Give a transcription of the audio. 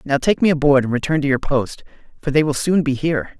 Now take me aboard and return to your post, for they will soon be here."